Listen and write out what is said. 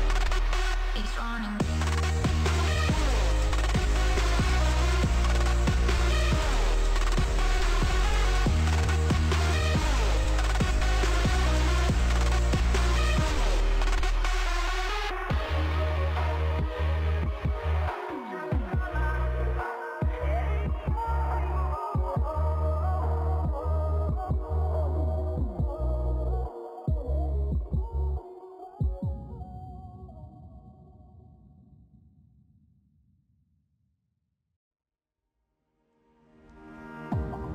(no speech)